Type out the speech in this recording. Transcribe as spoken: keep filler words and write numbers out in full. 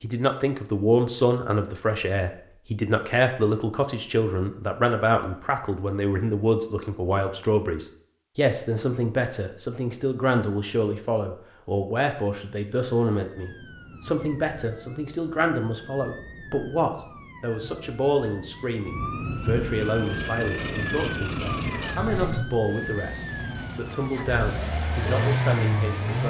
He did not think of the warm sun and of the fresh air. He did not care for the little cottage children that ran about and prattled when they were in the woods looking for wild strawberries. Yes, then something better, something still grander will surely follow, or wherefore should they thus ornament me? Something better, something still grander must follow. But what? There was such a bawling and screaming. The fir tree alone was silent, and he thought to himself, am I not to bawl with the rest? But tumbled down, his notwithstanding came to the